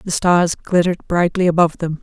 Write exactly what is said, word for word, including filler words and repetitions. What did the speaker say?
The stars glittered brightly above them.